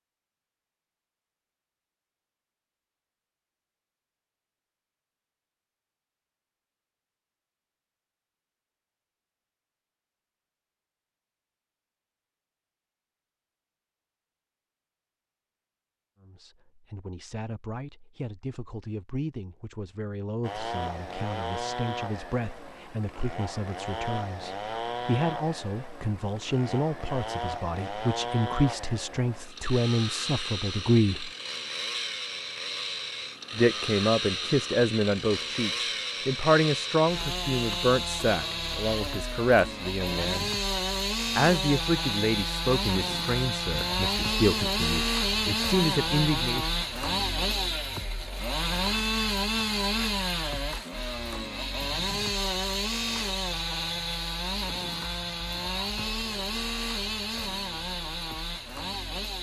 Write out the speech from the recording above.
And when he sat upright, he had a difficulty of breathing, which was very loathsome on account of the stench of his breath and the quickness of its returns. He had also convulsions in all parts of his body, which increased his strength to an insufferable degree. Dick came up and kissed Esmond on both cheeks, imparting a strong perfume of burnt sack, along with his caress to the young man. As the afflicted lady spoke in this strain, sir, Mr. Steele continued, it seemed as if indignation...